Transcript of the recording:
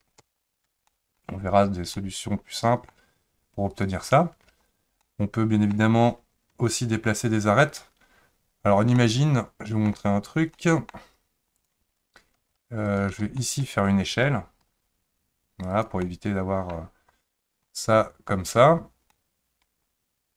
On verra des solutions plus simples pour obtenir ça. On peut bien évidemment aussi déplacer des arêtes. Alors on imagine, je vais vous montrer un truc. Je vais ici faire une échelle. Voilà, pour éviter d'avoir ça comme ça.